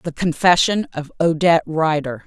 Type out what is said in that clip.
The Confession of Odette Ryder.